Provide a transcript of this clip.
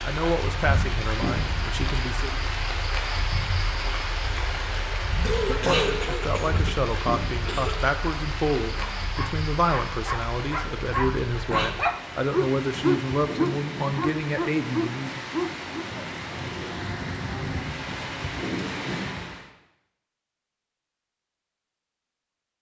I know what was passing in her mind, and she can be seen. It felt like a shuttlecock being tossed backwards and forwards between the violent personalities of Edward and his wife. I don't know whether she even loved him on getting at Aiden.